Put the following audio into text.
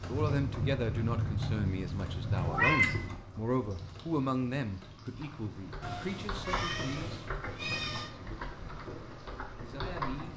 All of them together do not concern me as much as thou alone. Moreover, who among them could equal thee? Creatures such as these desire me